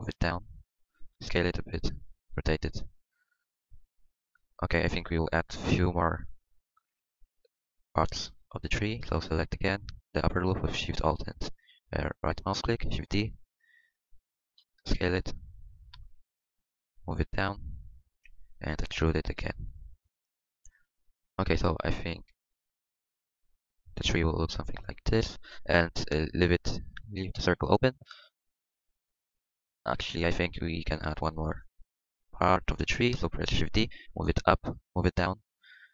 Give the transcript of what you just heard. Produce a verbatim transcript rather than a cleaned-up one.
move it down, scale it a bit, rotate it. Okay, I think we will add a few more parts of the tree. So select again the upper loop with Shift Alt and uh, right mouse click, Shift D, scale it, move it down, and extrude it again. Okay, so I think the tree will look something like this, and uh, leave it, leave the circle open. Actually, I think we can add one more part of the tree. So press Shift D, move it up, move it down,